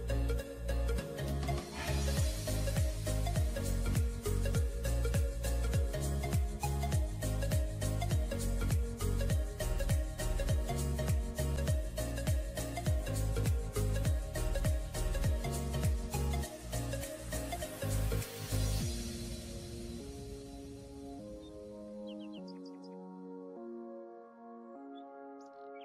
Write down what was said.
(no speech)